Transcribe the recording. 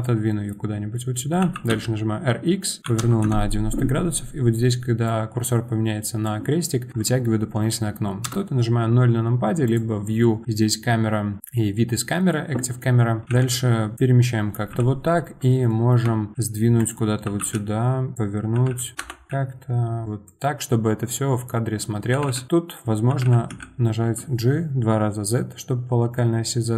Отодвину ее куда-нибудь вот сюда. Дальше нажимаю RX, повернул на 90 градусов. И вот здесь, когда курсор поменяется на крестик, вытягиваю дополнительное окно. Тут я нажимаю 0 на нампаде, либо View, здесь камера и вид из камеры, Active Camera. Дальше перемещаем как-то вот так и можем сдвинуть куда-то вот сюда, повернуть как-то вот так, чтобы это все в кадре смотрелось. Тут возможно нажать G, 2 раза Z, чтобы по локальной оси Z